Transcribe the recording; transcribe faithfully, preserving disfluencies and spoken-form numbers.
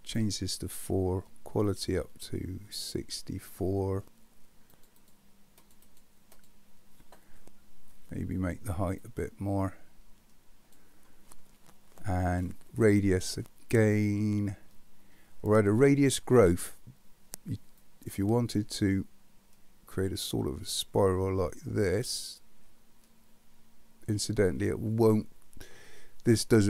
change this to four, quality up to sixty-four. Maybe make the height a bit more. And radius again. Alright, a radius growth. If you wanted to create a sort of a spiral like this, incidentally, it won't. This doesn't.